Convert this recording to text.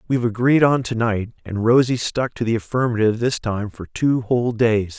We've agreed on tonight, and Rosie stuck to the affirmative this time for 2 whole days.